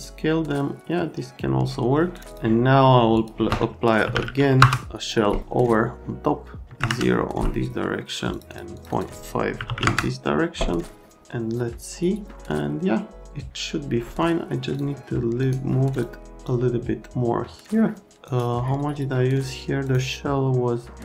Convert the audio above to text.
scale them. Yeah, this can also work. And now I will apply again a shell over on top, 0 on this direction and 0.5 in this direction. And let's see, and yeah, it should be fine. I just need to move it a little bit more here. How much did I use here? The shell was